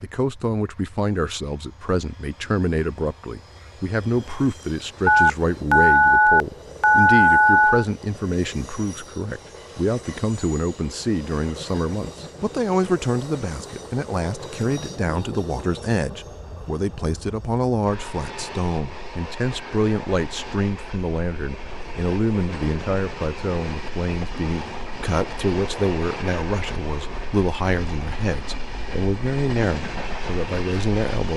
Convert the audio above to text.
The coast on which we find ourselves at present may terminate abruptly. We have no proof that it stretches right away to the pole. Indeed, if your present information proves correct, we ought to come to an open sea during the summer months. But they always returned to the basket, and at last carried it down to the water's edge, where they placed it upon a large flat stone. Intense brilliant light streamed from the lantern and illumined the entire plateau and the plains beneath. Cut through which they were now rushing was little higher than their heads, and was very narrow, so that by raising their elbows